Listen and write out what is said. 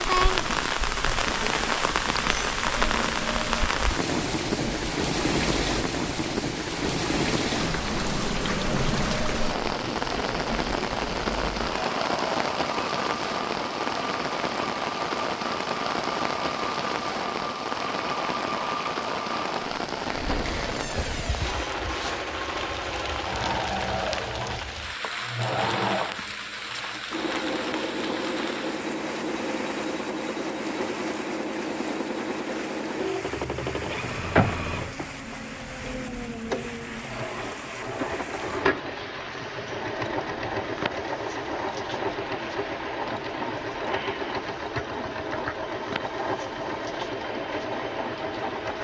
And